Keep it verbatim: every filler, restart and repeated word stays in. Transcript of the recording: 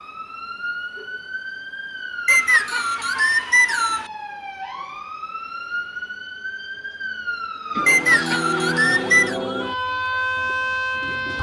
(no speech)